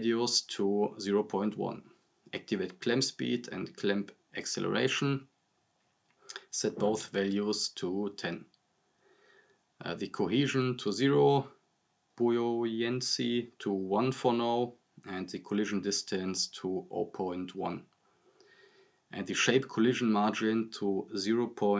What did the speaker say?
radius to 0.1. Activate clamp speed and clamp acceleration. Set both values to 10. The cohesion to 0, buoyancy to 1 for now, and the collision distance to 0.1. And the shape collision margin to 0.1.